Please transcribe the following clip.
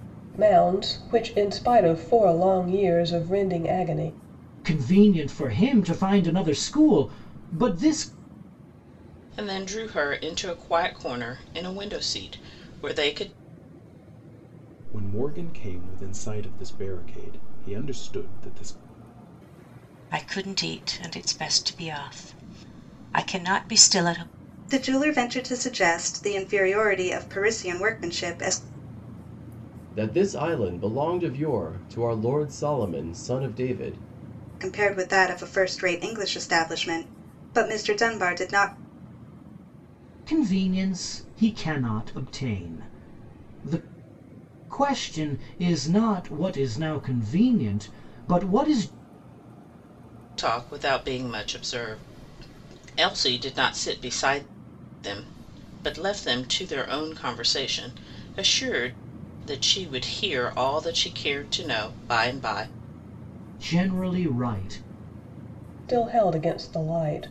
Mounds, which, in spite of 4 long years of rending agony... Convenient for him to find another school, but this... And then drew her into a quiet corner in a window seat, where they could... When Morgan came within sight of this barricade, he understood that this... I couldn't eat, and it's best to be off. I cannot be still at home. The jeweler ventured to suggest the inferiority of Parisian workmanship as... That this island belonged of yore to our Lord Solomon, son of David, compared with that of a first-rate English establishment, but Mr. Dunbar did not... Convenience he cannot obtain. The question is not what is now convenient, but what is... Talk without being much observed. Elsie did not sit beside them, but left them to their own conversation, assured that she would hear all that she cared to know by and by. Generally right. Still held against the light,